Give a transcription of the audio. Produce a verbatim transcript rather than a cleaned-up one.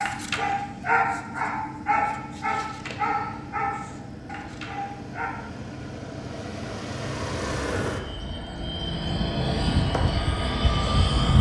(no speech)